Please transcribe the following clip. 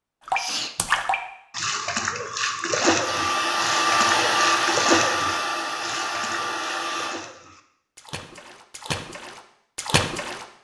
(no speech)